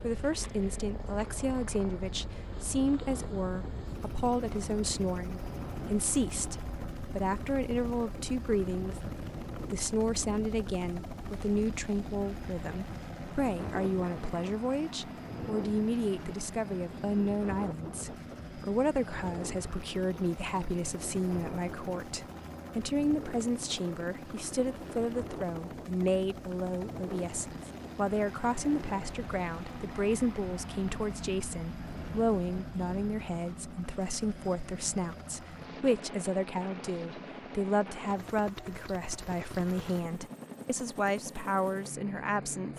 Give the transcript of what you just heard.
For the first instant, Alexei Alexandrovich seemed, as it were, appalled at his own snoring, and ceased, but after an interval of 2 breathings, the snore sounded again with a new tranquil rhythm. "Pray, are you on a pleasure voyage, or do you meditate the discovery of unknown islands? Or what other cause has procured me the happiness of seeing you at my court?" Entering the presence chamber, he stood at the foot of the throne and made a low obeisance. While they were crossing the pasture ground, the brazen bulls came towards Jason, lowing, nodding their heads, and thrusting forth their snouts, which, as other cattle do, they loved to have rubbed and caressed by a friendly hand. His wife's powers in her absence